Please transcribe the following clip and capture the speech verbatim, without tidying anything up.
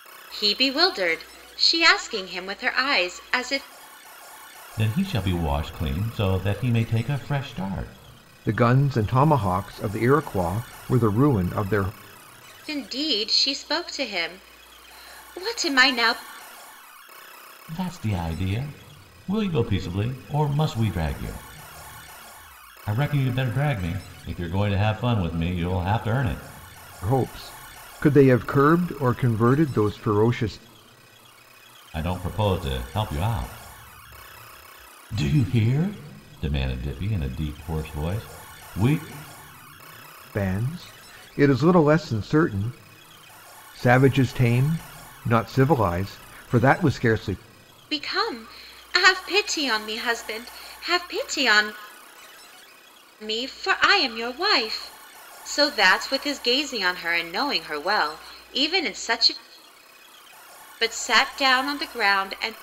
He bewildered, she asking him with her eyes, as if... Then he shall be washed clean, so that he may take a fresh start. The guns and tomahawks of the Iroquois were the ruin of their... Indeed, she spoke to him. What am I now... That's the idea. Will you go peaceably, or must we drag you? I reckon you'd better drag me. If you're going to have fun with me, you'll have to earn it. Hopes. Could they have curbed or converted those ferocious... I don't propose to help you out. Do you hear? Demanded Dippy in a deep, hoarse voice. We... Bands? It is little less than certain. Savages tamed, not civilized, for that was scarcely... Become. Have pity on me, husband. Have pity on me, for I am your wife. So that, with his gazing on her and knowing her well, even in such a... but sat down on the ground and...